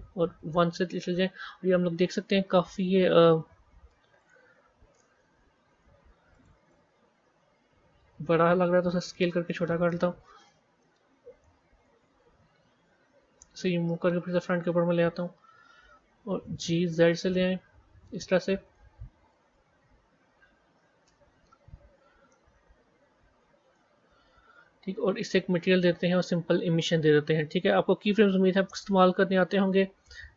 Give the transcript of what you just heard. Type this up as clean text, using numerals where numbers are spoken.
और 1 से चले जाए, ये हम लोग देख सकते हैं काफ़ी ये बड़ा लग रहा है, तो उसे स्केल करके छोटा कर लेता हूँ। तो ये मूव करके फिर से फ्रंट के ऊपर में ले आता हूँ और GZ से ले आए इस तरह से। ठीक, और इससे एक मटेरियल देते हैं और सिंपल इमिशन दे देते हैं। ठीक है, आपको की फ्रेम्स उम्मीद है आप इस्तेमाल करने आते होंगे।